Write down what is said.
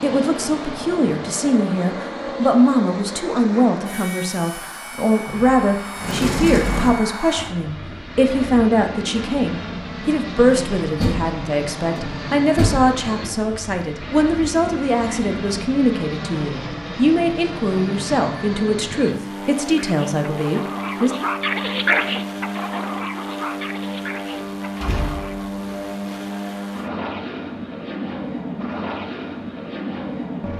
It would look so peculiar to see me here, but Mama was too unwell to come herself, or rather, she feared Papa's questioning if he found out that she came. He'd have burst with it if he hadn't, I expect. I never saw a chap so excited. When the result of the accident was communicated to you, you made inquiry yourself into its truth. Its details, I believe.